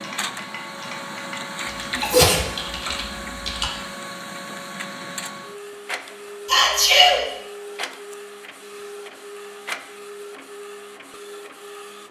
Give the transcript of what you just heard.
(no speech)